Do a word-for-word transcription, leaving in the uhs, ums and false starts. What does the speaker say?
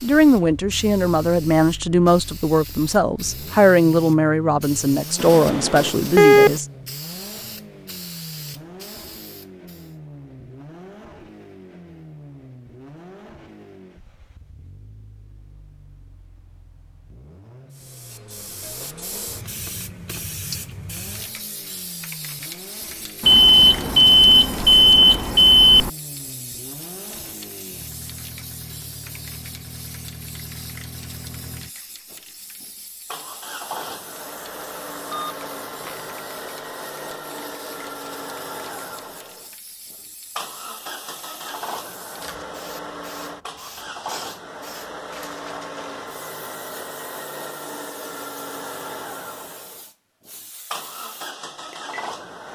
During the winter, she and her mother had managed to do most of the work themselves, hiring little Mary Robinson next door on especially busy days.